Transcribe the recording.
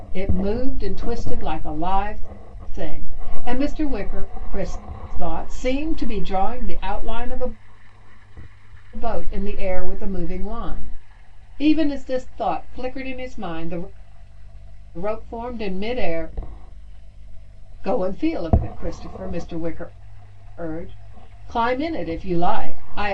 It moved and twisted like a live thing, and Mr. Wicker, Chris thought, seemed to be drawing the outline of a boat in the air with a moving line. Even as this thought flickered in his mind, the rope formed in midair. "Go and feel of it, Christopher," Mr. Wicker urged. "Climb in it if you like.